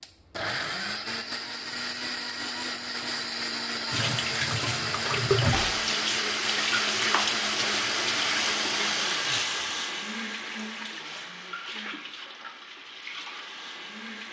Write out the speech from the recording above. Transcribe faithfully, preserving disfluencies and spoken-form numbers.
(no speech)